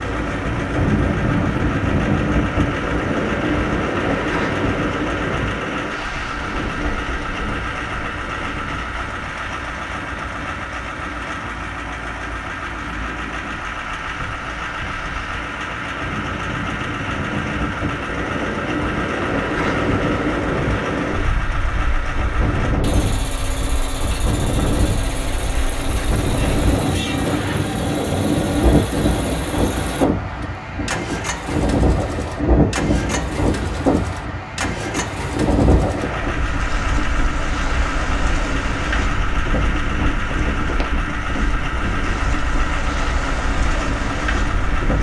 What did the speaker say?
(no speech)